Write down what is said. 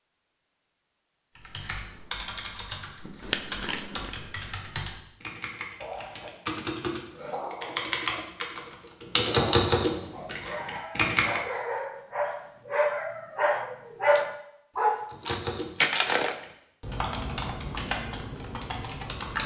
(no speech)